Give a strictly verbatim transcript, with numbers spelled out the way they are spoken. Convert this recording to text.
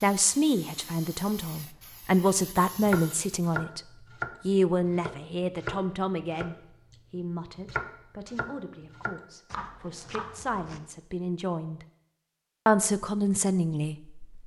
Now Smee had found the tom-tom, and was at that moment sitting on it. "You will never hear the tom-tom again," he muttered, but inaudibly, of course, for strict silence had been enjoined. Answer condescendingly,